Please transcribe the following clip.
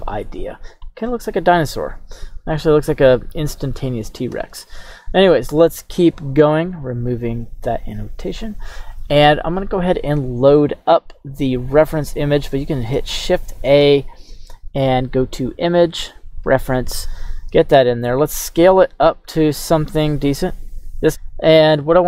idea. Kind of looks like a dinosaur. Actually, it looks like a instantaneous T-Rex. Anyways, let's keep going, removing that annotation. And I'm going to go ahead and load up the reference image, but you can hit Shift-A and go to Image, Reference, get that in there. Let's scale it up to something decent. And what I want